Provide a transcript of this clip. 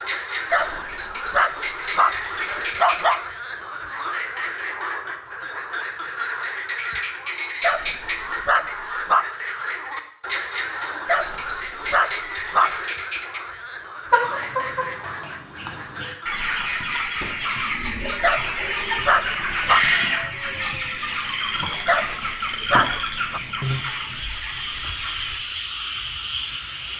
(no speech)